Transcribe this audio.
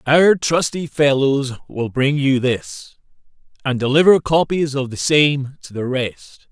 Our trusty fellows will bring you this, and deliver copies of the same to the rest.